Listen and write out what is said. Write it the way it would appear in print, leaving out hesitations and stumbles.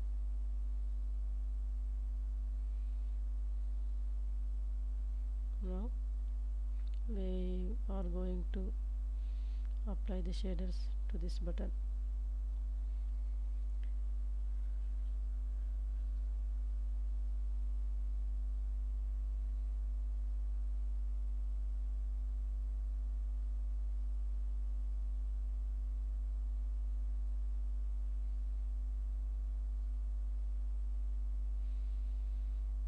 Now we are going to apply the shaders to this button.